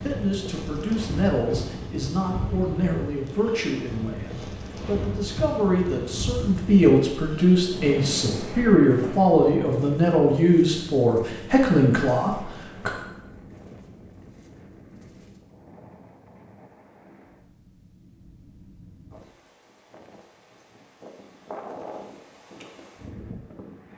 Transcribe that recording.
Fitness to produce metals is not ordinarily a virtue in land, but the discovery that certain fields produced a superior quality of the metal used for heckling cloth